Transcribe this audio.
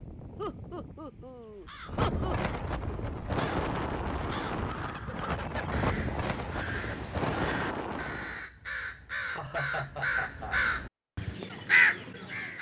(no speech)